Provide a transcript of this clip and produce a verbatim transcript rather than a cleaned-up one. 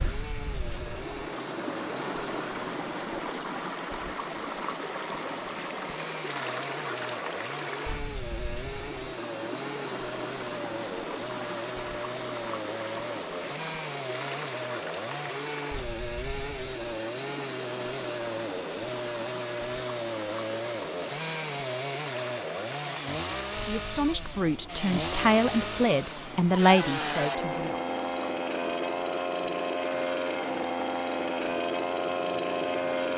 The astonished brute turned tail and fled, and the lady saved her life.